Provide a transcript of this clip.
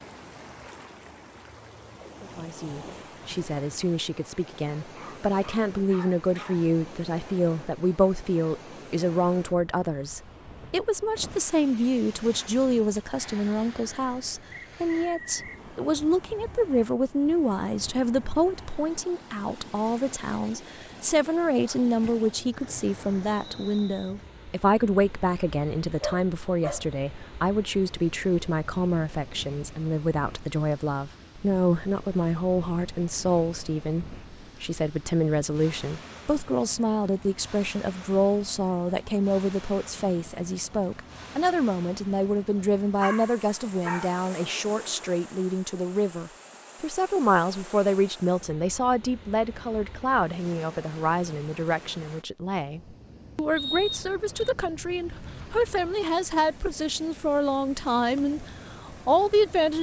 "Oh, I see," she said as soon as she could speak again. "But I can't believe in a good for you that we both feel is a wrong toward others." It was much the same view to which Julia was accustomed in her uncle's house, and yet it was looking at the river with new eyes to have the poet pointing out all the towns, 7 or 8 in number, which he could see from that window. "If I could wake back again into the time before yesterday, I would choose to be true to my calmer affections and live without the joy of love." "No, not with my whole heart and soul, Stephen," she said with timid resolution. Both girls smiled at the expression of droll sorrow that came over the poet's face as he spoke. Another moment and they would have been driven by another gust of wind down a short street leading to the river. For several miles before they reached Milton they saw a deep lead-colored cloud hanging over the horizon in the direction in which it lay. "You are of great service to the country, and her family has had positions for a long time, and all the advantages